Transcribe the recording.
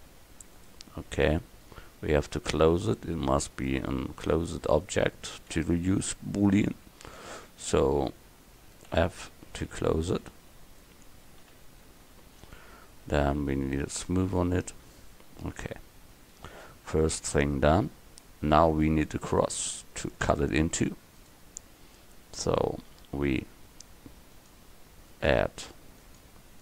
Okay, we have to close it. It must be a closed object to use Boolean. So F to close it. Then we need to smooth on it. Okay, first thing done. Now we need a cross to cut it into. So we add